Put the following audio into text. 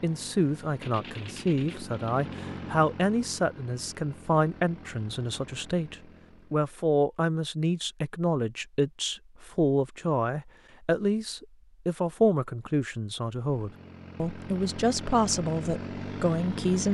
"In sooth, I cannot conceive," said I, "how any Satanist can find entrance into such a state, wherefore I must needs acknowledge it full of joy, at least if our former conclusions are to hold." It was just possible that, going keys in